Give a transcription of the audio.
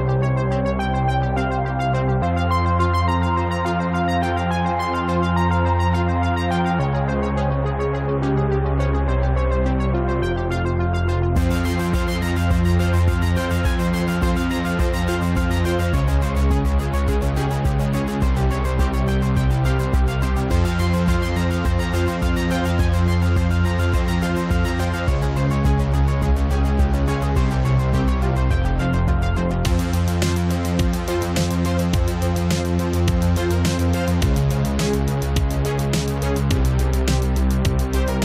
(no speech)